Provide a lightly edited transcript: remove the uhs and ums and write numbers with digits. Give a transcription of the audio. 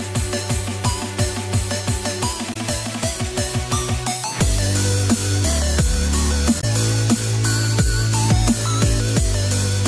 (no speech)